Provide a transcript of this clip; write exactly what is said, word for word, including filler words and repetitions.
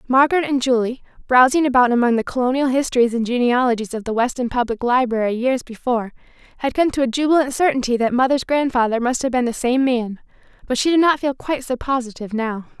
Margaret and Julie, browsing about among the colonial histories and genealogies of the Weston Public Library years before, had come to a jubilant certainty that Mother's grandfather must have been the same man, but she did not feel quite so positive now.